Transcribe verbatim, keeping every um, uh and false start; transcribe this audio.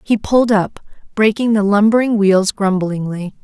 He pulled up, braking the lumbering wheels grumblingly.